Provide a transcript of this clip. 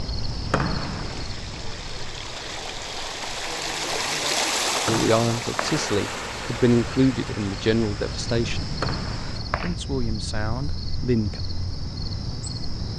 The islands of Sicily had been included in the general devastation. Prince William Sound, Lincoln.